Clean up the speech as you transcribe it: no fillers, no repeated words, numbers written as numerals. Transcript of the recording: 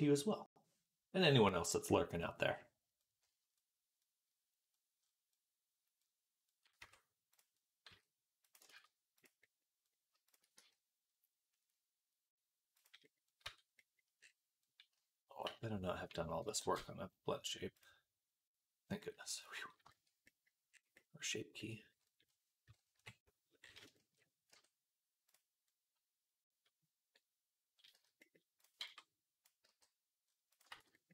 to you as well. And anyone else that's lurking out there. Oh, I better not have done all this work on a blend shape. Thank goodness. Whew. Or shape key.